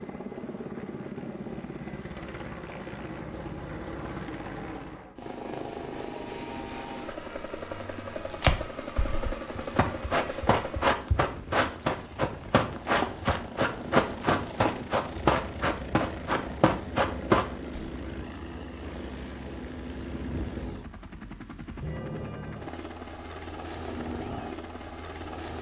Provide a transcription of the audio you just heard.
(no speech)